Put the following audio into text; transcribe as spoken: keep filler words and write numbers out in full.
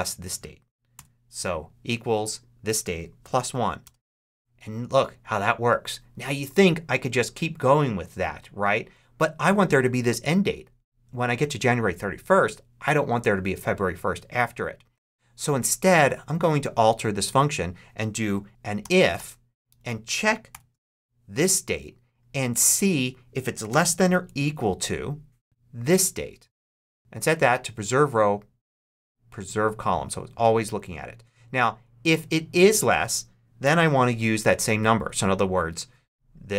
plus this date. So equals this date plus one. And look how that works. Now you think I could just keep going with that, right? But I want there to be this end date. When I get to January thirty-first, I don't want there to be a February first after it. So instead I'm going to alter this function and do an if and check this date and see if it's less than or equal to this date. And set that to preserve row, preserve column. So it's always looking at it. Now if it is less, then I want to use that same number. So in other words,